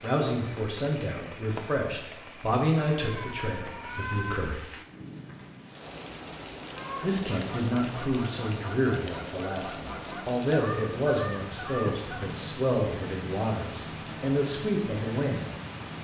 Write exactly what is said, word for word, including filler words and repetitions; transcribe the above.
Rousing before sundown, refreshed, Bobby and I took the trail with Luke Curry. This camp did not prove so dreary as the last one, although it was more exposed to the swell of the big waters and the sweep of the wind.